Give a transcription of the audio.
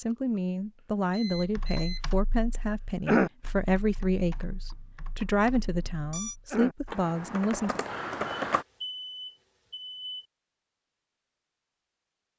simply mean the liability to pay 4 halfpenny for every 3 acres, to drive into the town, sleep with bugs, and listen to